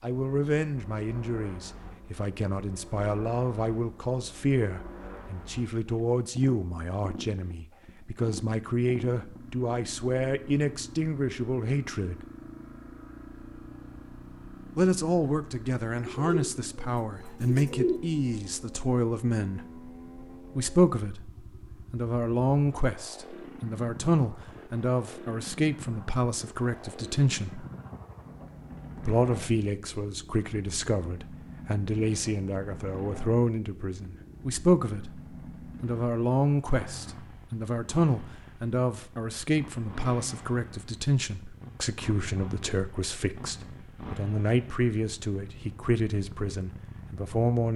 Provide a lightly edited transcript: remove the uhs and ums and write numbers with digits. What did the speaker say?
I will revenge my injuries. If I cannot inspire love, I will cause fear, and chiefly towards you, my arch-enemy, because, my creator, do I swear inextinguishable hatred. Let us all work together and harness this power, and make it ease the toil of men. We spoke of it, and of our long quest, and of our tunnel, and of our escape from the Palace of Corrective Detention. The plot of Felix was quickly discovered, and De Lacy and Agatha were thrown into prison. We spoke of it, and of our long quest, and of our tunnel, and of our escape from the Palace of Corrective Detention. Execution of the Turk was fixed, but on the night previous to it he quitted his prison, and before morning